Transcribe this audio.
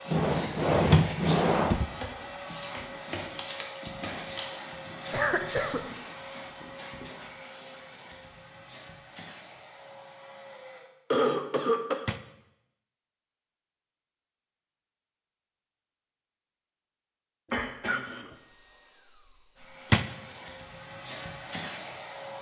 (no speech)